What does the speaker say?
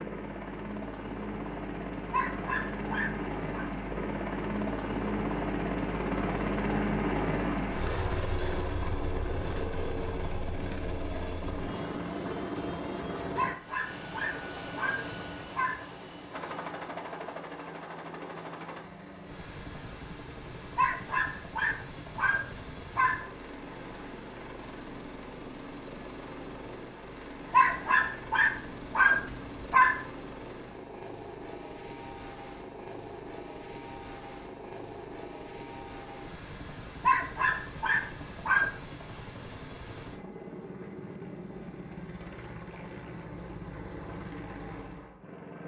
(no speech)